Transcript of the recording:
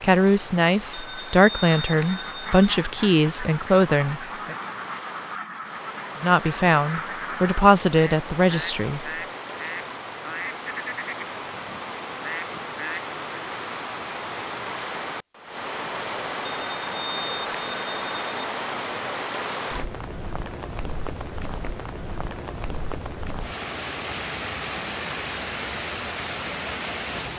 Caderousse knife, dark lantern, bunch of keys, and clothing not be found were deposited at the registry.